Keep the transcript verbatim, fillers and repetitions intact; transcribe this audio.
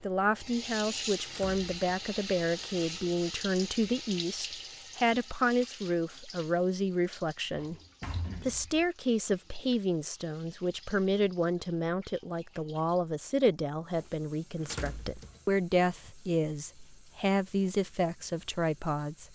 The lofty house, which formed the back of the barricade being turned to the east, had upon its roof a rosy reflection. The staircase of paving stones, which permitted one to mount it like the wall of a citadel, had been reconstructed. Where death is, have these effects of tripods.